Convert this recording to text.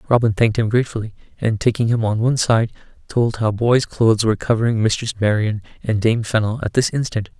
Robin thanked him gratefully, and taking him on one side, told how boys' clothes were covering Mistress Marian and Dame Fennel at this instant.